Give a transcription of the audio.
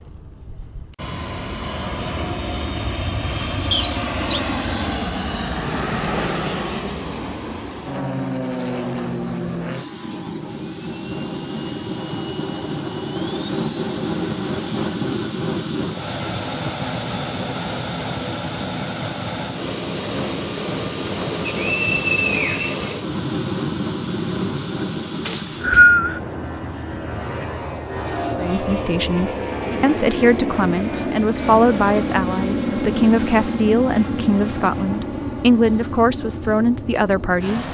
And stations. France adhered to Clement and was followed by its allies, the King of Castile and the King of Scotland. England, of course, was thrown into the other party,